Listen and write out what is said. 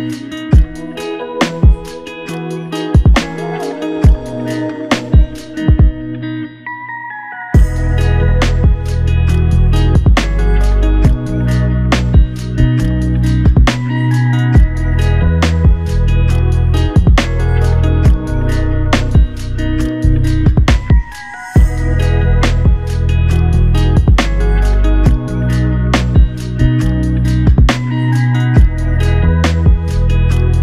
(no speech)